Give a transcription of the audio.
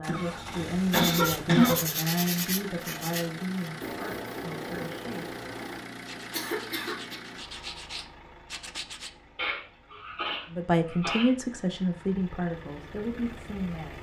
But by a continued succession of fleeting particles, there will be the same mass.